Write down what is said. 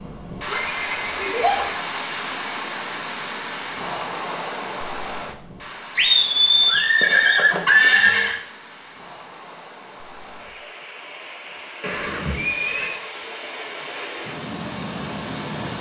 (no speech)